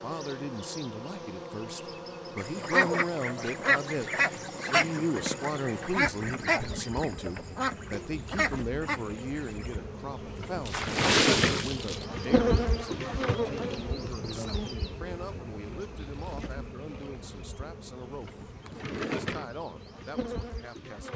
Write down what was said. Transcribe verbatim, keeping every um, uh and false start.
Father didn't seem to like it at first, but he drove him around bit by bit. Said he knew a squatter in Queensland he could pass him on to, that they'd keep him there for a year and get a crop of fowls. When the dairy was getting to take him over himself, he ran up and we lifted him off after undoing some straps and a rope. He was tied on. That was what the half-caste